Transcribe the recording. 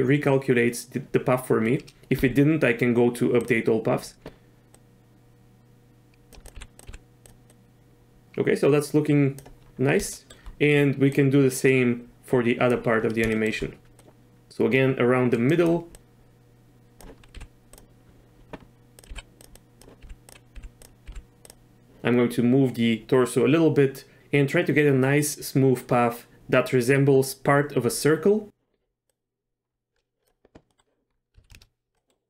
recalculates the path for me. If it didn't, I can go to update all paths. Okay, so that's looking nice. And we can do the same for the other part of the animation. So again, around the middle. I'm going to move the torso a little bit and try to get a nice smooth path that resembles part of a circle.